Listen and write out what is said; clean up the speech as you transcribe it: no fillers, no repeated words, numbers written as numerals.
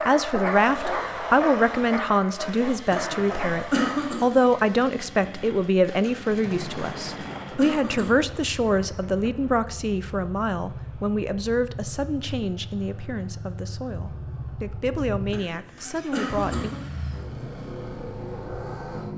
As for the raft, I will recommend Hans to do his best to repair it, although I don't expect it will be of any further use to us." We had traversed the shores of the Liedenbrock Sea for a mile when we observed a sudden change in the appearance of the soil. The bibliomaniac suddenly brought